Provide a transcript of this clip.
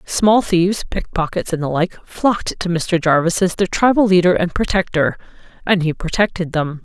Small thieves, pickpockets and the like flocked to Mr. Jarvis as their tribal leader and protector, and he protected them.